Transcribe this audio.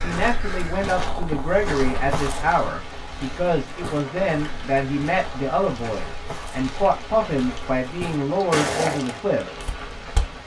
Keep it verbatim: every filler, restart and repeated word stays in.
He naturally went up to the Gregory at this hour, because it was then that he met the other boys, and caught Puffin by being lowered over the cliff.